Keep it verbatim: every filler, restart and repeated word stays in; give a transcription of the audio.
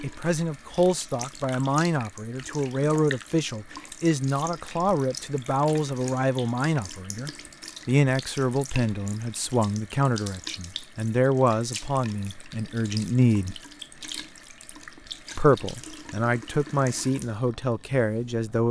A present of coal stock by a mine operator to a railroad official is not a claw rip to the bowels of a rival mine operator. The inexorable pendulum had swung the counter direction, and there was upon me an urgent need. Purple, and I took my seat in the hotel carriage as though